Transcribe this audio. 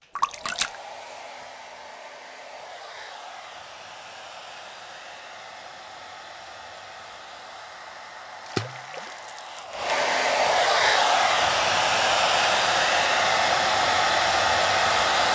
(no speech)